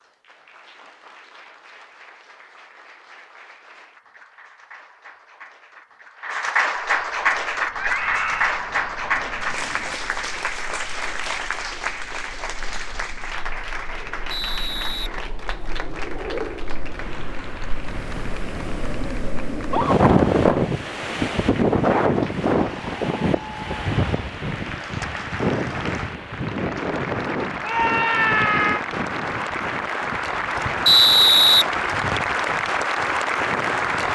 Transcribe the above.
(no speech)